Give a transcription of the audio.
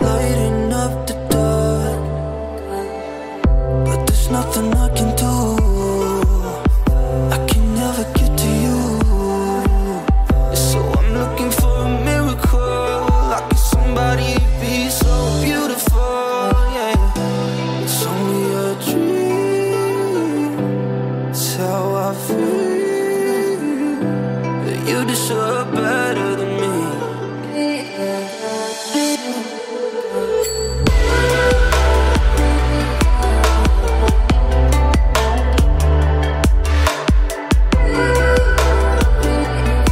lighting up the dark, but there's nothing I can do. I can never get to you, so I'm looking for a miracle. Like somebody be so beautiful, yeah. It's only a dream, it's how I feel. You deserve better than me.